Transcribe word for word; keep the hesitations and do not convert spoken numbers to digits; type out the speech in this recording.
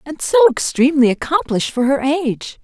and so extremely accomplished for her age.